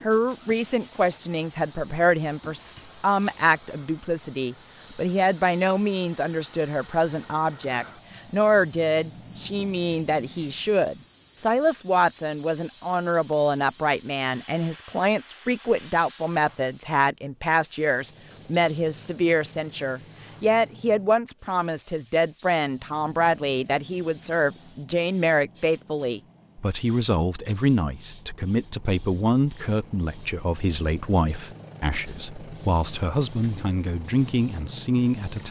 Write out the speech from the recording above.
Her recent questionings had prepared him for some act of duplicity, but he had by no means understood her present object, nor did she mean that he should. Silas Watson was an honorable and upright man, and his client's frequent doubtful methods had, in past years, met his severe censure. Yet he had once promised his dead friend, Tom Bradley, that he would serve Jane Merrick faithfully. But he resolved every night to commit to paper one curtain lecture of his late wife, Ashes, whilst her husband can go drinking and singing at a